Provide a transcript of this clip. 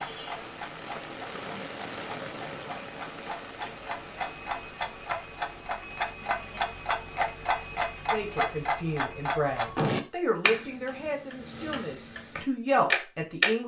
They get confused and brag. They are lifting their heads in the stillness to yelp at the English.